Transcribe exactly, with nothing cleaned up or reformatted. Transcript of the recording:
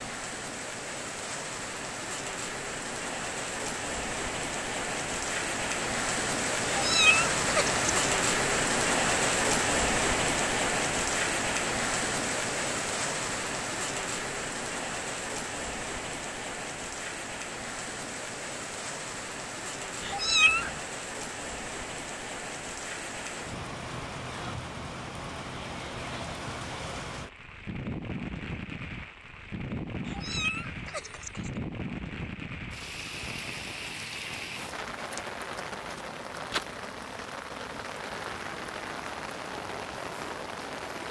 (no speech)